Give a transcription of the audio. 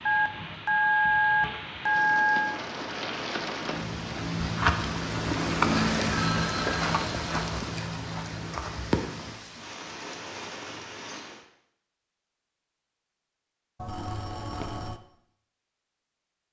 (no speech)